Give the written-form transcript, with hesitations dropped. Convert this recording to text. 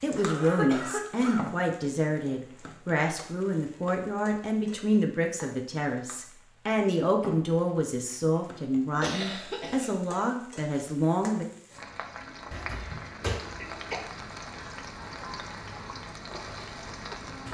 It was ruinous and quite deserted. Grass grew in the courtyard and between the bricks of the terrace, and the oaken door was as soft and rotten as a log that has long been...